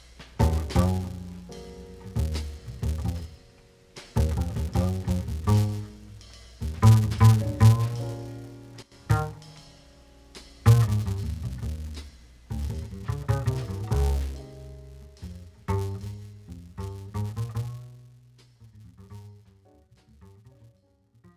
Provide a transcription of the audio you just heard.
(no speech)